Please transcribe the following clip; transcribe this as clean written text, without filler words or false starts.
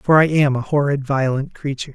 for I am a horrid, violent creature.